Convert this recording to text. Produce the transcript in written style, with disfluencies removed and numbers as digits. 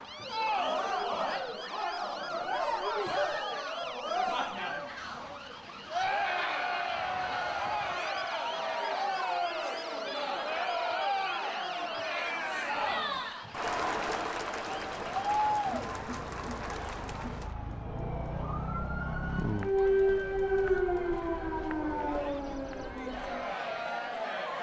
(no speech)